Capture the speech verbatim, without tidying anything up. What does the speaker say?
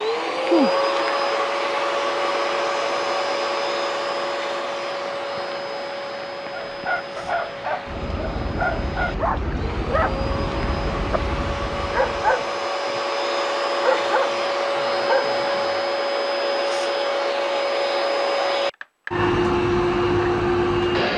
(no speech)